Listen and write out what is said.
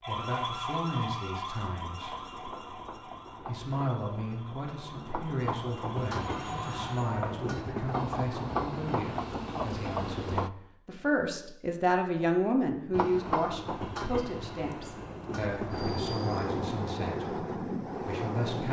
was about to fly us these times. He smiled on me in quite a superior sort of way, such a smile as would become the face of Cordelia, as he answered me. The first is that of a young woman who used washed postage stamps. There between sunrise and sunset. We shall thus